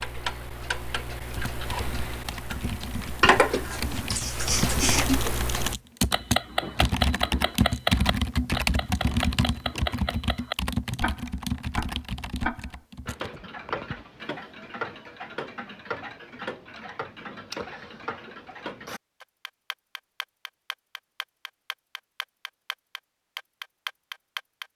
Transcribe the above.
(no speech)